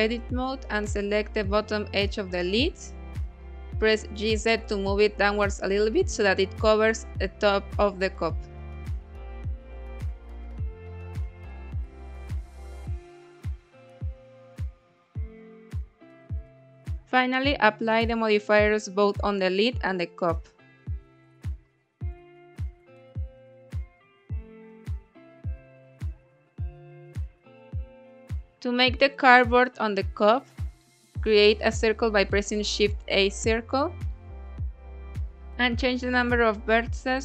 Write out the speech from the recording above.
edit mode and select the bottom edge of the lid. Press GZ to move it downwards a little bit so that it covers the top of the cup. Finally, apply the modifiers both on the lid and the cup. To make the cardboard on the cup, create a circle by pressing Shift A circle and change the number of vertices